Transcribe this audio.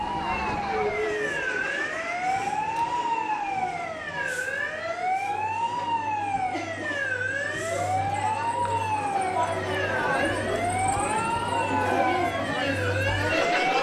(no speech)